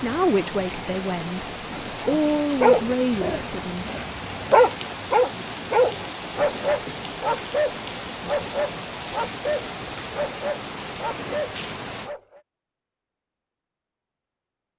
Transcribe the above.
Now which way could they wend? All was rayless to them.